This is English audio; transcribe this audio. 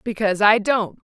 Because I don't.